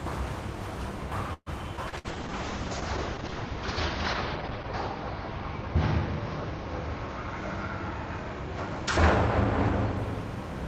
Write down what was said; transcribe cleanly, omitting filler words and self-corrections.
(no speech)